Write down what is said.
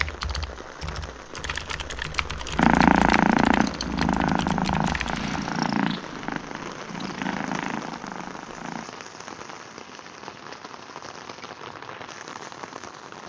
(no speech)